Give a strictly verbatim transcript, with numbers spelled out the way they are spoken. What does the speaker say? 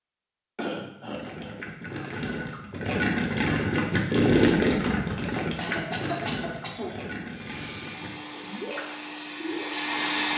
(no speech)